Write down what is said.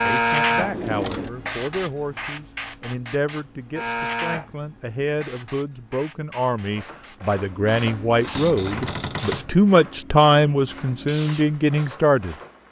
They sent back, however, for their horses, and endeavored to get to Franklin ahead of Hood's broken army by the Granny White road, but too much time was consumed in getting started.